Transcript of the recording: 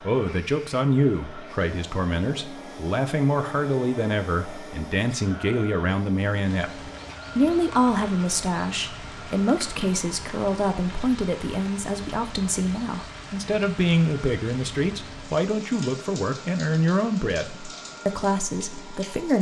"Oh, the joke's on you," cried his tormentors, laughing more heartily than ever and dancing gaily around the marionette. Nearly all have a mustache, in most cases curled up and pointed at the ends, as we often see now. "Instead of being a beggar in the streets, why don't you look for work and earn your own bread?" The classes, the fingernail